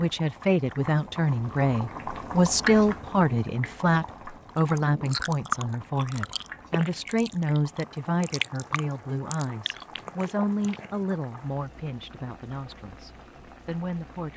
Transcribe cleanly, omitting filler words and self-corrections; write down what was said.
which had faded without turning gray, was still parted in flat, overlapping points on her forehead, and the straight nose that divided her pale blue eyes was only a little more pinched about the nostrils than when the portrait